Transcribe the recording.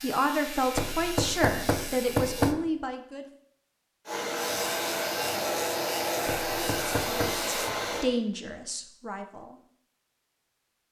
The otter felt quite sure that it was only by good dangerous rival.